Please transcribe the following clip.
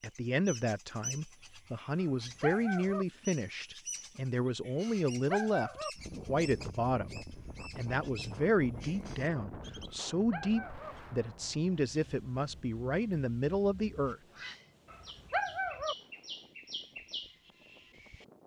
At the end of that time, the honey was very nearly finished, and there was only a little left, quite at the bottom, and that was very deep down, so deep that it seemed as if it must be right in the middle of the earth.